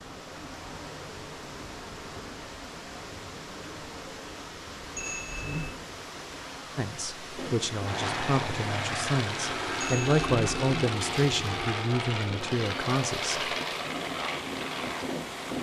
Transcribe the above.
Hence, which knowledge is proper to natural science, and likewise all demonstration through moving and material causes.